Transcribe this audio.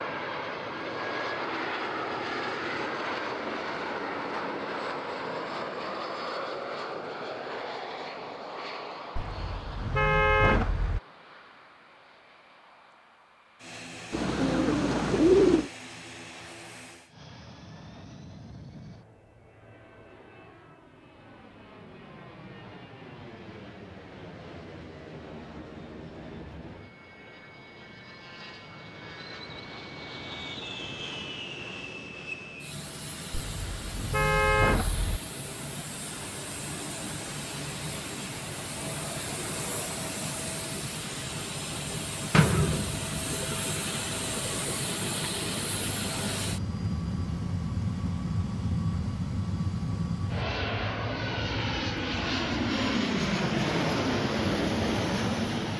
(no speech)